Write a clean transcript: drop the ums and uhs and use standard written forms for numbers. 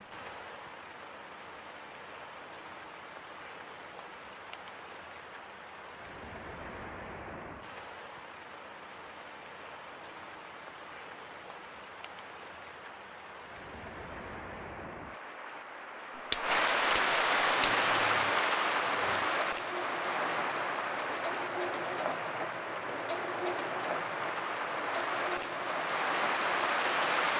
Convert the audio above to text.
(no speech)